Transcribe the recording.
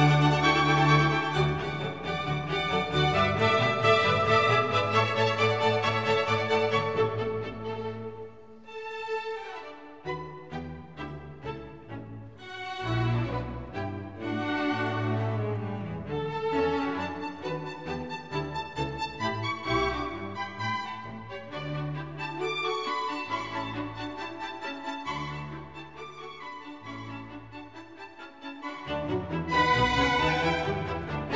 (no speech)